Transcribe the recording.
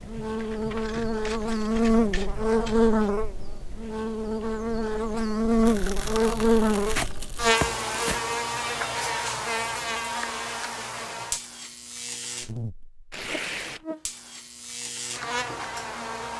(no speech)